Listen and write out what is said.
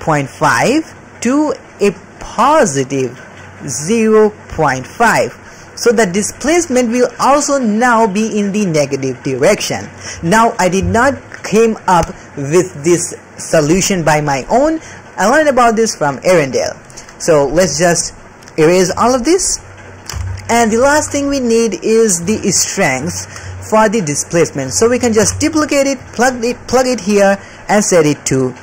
0.5 to a positive 0.5. So the displacement will also now be in the negative direction. Now I did not came up with this solution by my own. I learned about this from Arundel. So let's just erase all of this. And the last thing we need is the strength for the displacement. So we can just duplicate it, plug it here and set it to